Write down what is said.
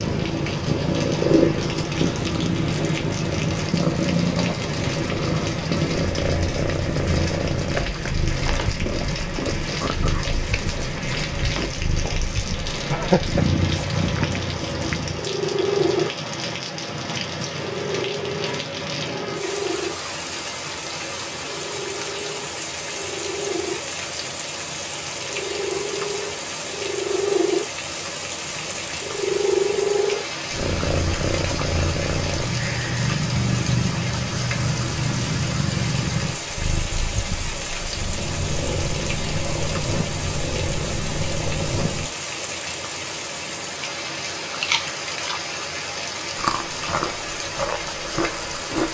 (no speech)